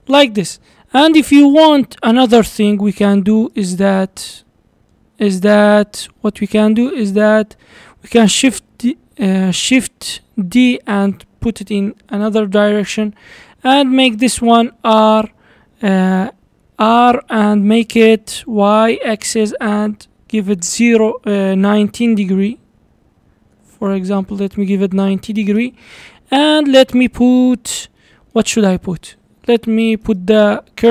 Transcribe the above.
like this. And if you want another thing we can do is that we can shift D and put it in another direction and make this one R and make it Y axis and give it 19 degree. For example, let me give it 90 degree, and let me put, what should I put? Let me put the curve